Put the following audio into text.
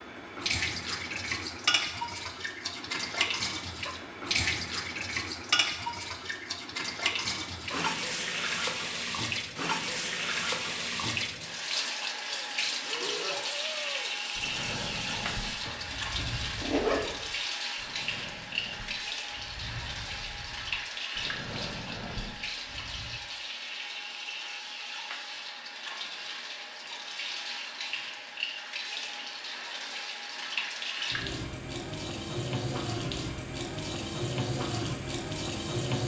(no speech)